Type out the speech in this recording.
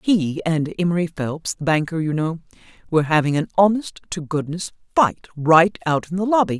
He and Emery Phelps, the banker, were having an honest-to-goodness fight right out in the lobby.